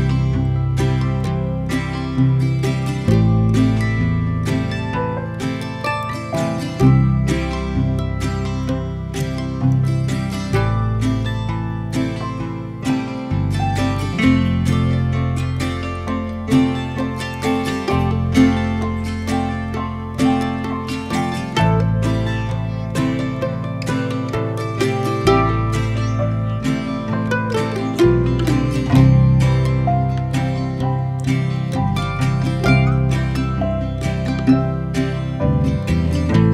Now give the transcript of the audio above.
(no speech)